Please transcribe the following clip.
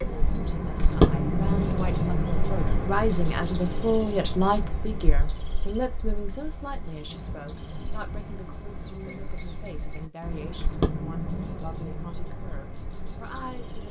Rising out of the full yet lithe figure, her lips moving so slightly as she spoke, not breaking the cold serene look of her face with any variation from one lovely haughty curve. Her eyes with